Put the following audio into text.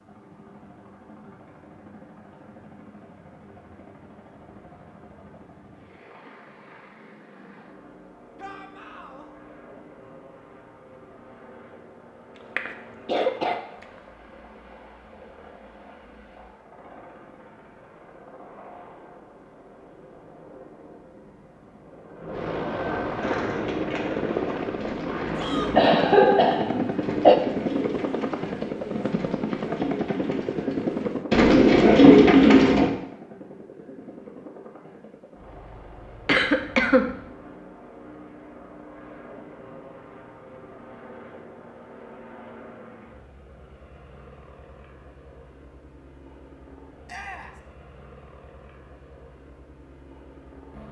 (no speech)